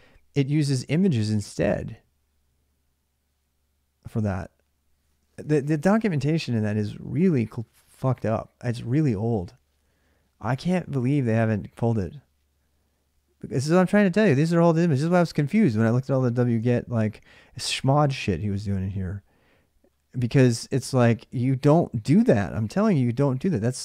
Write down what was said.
it uses images instead for that. The documentation in that is really fucked up. It's really old. I can't believe they haven't pulled it. This is what I'm trying to tell you. These are old images. This is why I was confused when I looked at all the wget like schmod shit he was doing in here. Because it's like, you don't do that. I'm telling you, you don't do that.